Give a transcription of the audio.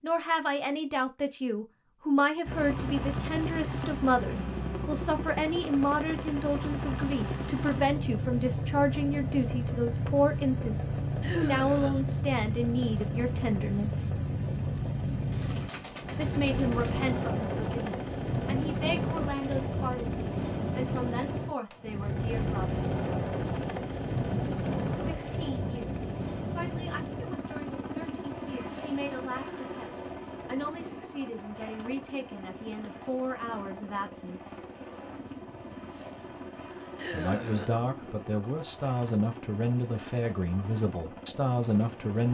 nor have I any doubt that you, whom I have heard to be the tenderest of mothers, will suffer any immoderate indulgence of grief to prevent you from discharging your duty to those poor infants who now alone stand in need of your tenderness." This made him repent of his wickedness, and he begged Orlando's pardon, and from thenceforth they were dear brothers. 16 years. Finally, I think it was during his 13th year, he made a last attempt, and only succeeded in getting retaken at the end of 4 hours of absence. The night was dark, but there were stars enough to render the fair green visible.